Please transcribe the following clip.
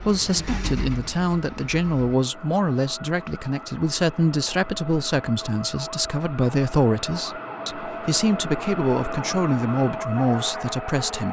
It was suspected in the town that the general was more or less directly connected with certain disreputable circumstances discovered by the authorities. He seemed to be capable of controlling the morbid remorse that oppressed him.